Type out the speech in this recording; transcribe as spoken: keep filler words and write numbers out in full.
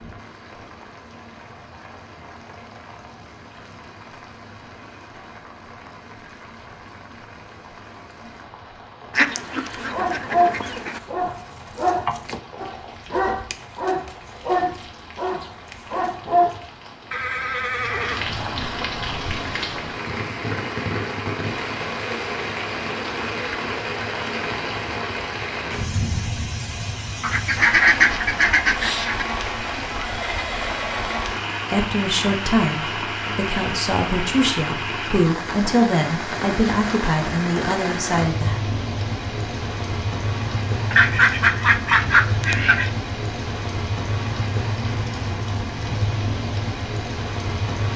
After a short time, the Count saw Petruchio, who, until then, had been occupied on the other side of the house.